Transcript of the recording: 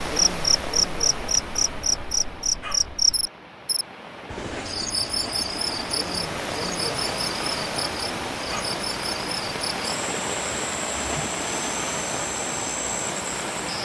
(no speech)